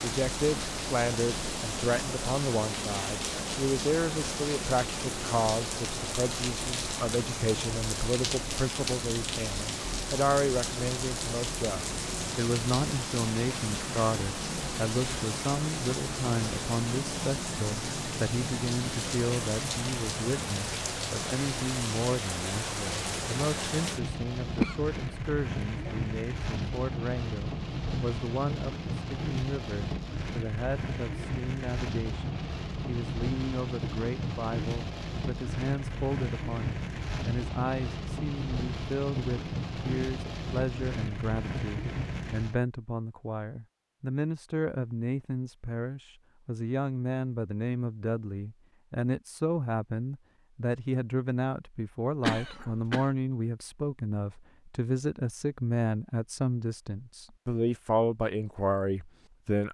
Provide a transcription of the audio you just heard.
rejected, slandered, and threatened upon the one side, he was irresistibly attracted to the cause which the prejudices of education and the political principles of his family had already recommended to most young. It was not until Nathan Goddard had looked for some little time upon this spectacle that he began to feel that he was witness of anything more than natural. The most interesting of the short excursions we made from Fort Wrangell was the one up the Stickeen River to the head of steam navigation. He was leaning over the great Bible with his hands folded upon it, and his eyes seemingly filled with tears of pleasure and gratitude, and bent upon the choir. The minister of Nathan's parish was a young man by the name of Dudley, and it so happened that he had driven out before light on the morning we have spoken of to visit a sick man at some distance. Belief followed by inquiry, then